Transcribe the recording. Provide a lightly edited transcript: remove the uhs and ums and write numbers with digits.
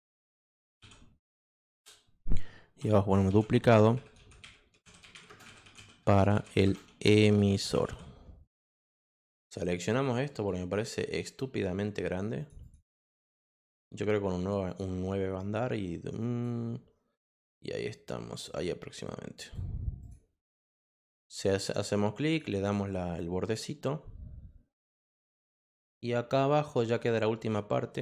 Y abajo ponemos duplicado para el emisor. Seleccionamos esto porque me parece estúpidamente grande. Yo creo que con un 9 va a andar y ahí estamos, ahí aproximadamente. Hacemos clic, le damos el bordecito. Y acá abajo ya queda la última parte.